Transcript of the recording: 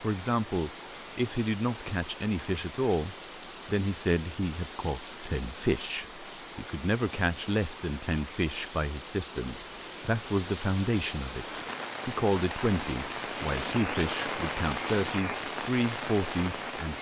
For example, if he did not catch any fish at all, then he said he had caught 10 fish. He could never catch less than 10 fish by his system. That was the foundation of it. He called it 20, while 2 fish would count 30, 3, 40, and